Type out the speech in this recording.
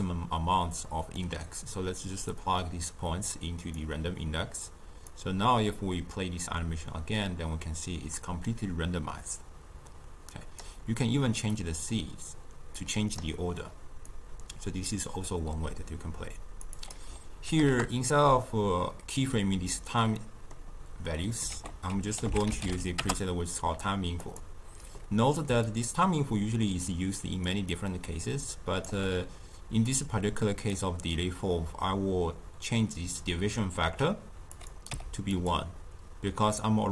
maximum amounts of index. So let's just plug these points into the random index. So now if we play this animation again, then we can see it's completely randomized. Okay. You can even change the seeds to change the order. So this is also one way that you can play. Here, instead of keyframing these time values, I'm just going to use a preset which is called time info. Note that this time info usually is used in many different cases, but in this particular case of delay 4, I will change this division factor to be 1 because I'm